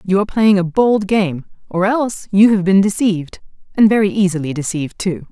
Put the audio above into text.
You are playing a bold game, or else you have been deceived, and very easily deceived too.